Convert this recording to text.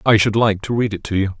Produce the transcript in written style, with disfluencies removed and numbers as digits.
I should like to read it to you.